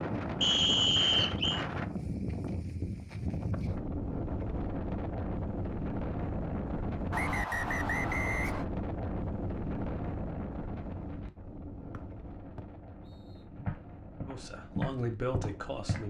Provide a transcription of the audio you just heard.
Longley built a costly